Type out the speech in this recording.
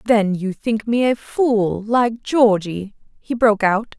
Then you think me a fool, like Georgie," he broke out.